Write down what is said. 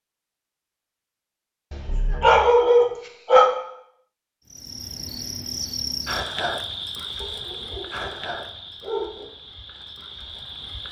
(no speech)